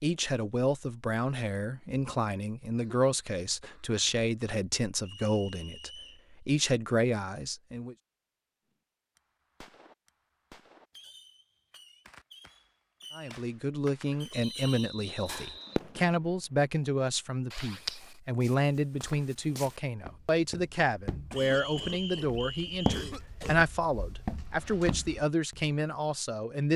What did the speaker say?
Each had a wealth of brown hair, inclining, in the girl's case, to a shade that had tints of gold in it. Each had gray eyes, in which undeniably good-looking and eminently healthy. Cannibals beckoned to us from the peak, and we landed between the two volcanoes. Way to the cabin, where, opening the door, he entered, and I followed, after which the others came in also, and